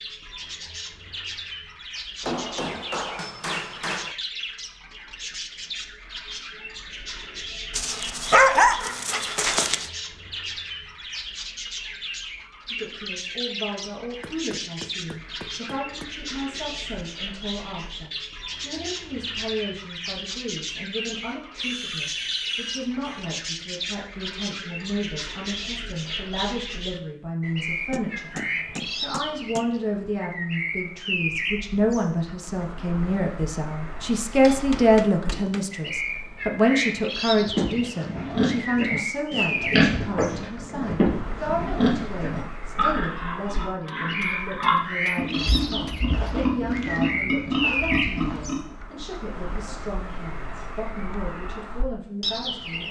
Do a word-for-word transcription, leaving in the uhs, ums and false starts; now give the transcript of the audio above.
All vulva or foolish I see, the Bible to keep myself safe until after. Now these palliations by degrees and with an unobtrusiveness which was not likely to attract the attention of neighbours unaccustomed to lavish delivery by means of furniture. Her eyes wandered over the avenue of big trees, which no one but herself came near at this hour. She scarcely dared look at her mistress, but when she took courage to do so, she found her so light that she hurried to her side. Gardner went away, still looking less ruddy than he had looked when he arrived at the spot. Then young Gardner looked to the left hand and shook it with his strong hands, button wood which had fallen from the balustrade